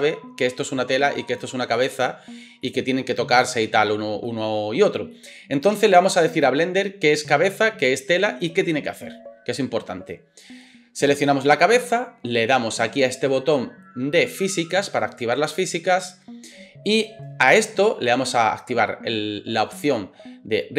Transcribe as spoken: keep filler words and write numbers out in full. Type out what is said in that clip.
que esto es una tela y que esto es una cabeza y que tienen que tocarse y tal uno, uno y otro. Entonces le vamos a decir a Blender qué es cabeza, qué es tela y qué tiene que hacer, que es importante. Seleccionamos la cabeza, le damos aquí a este botón de físicas para activar las físicas y a esto le vamos a activar el, la opción de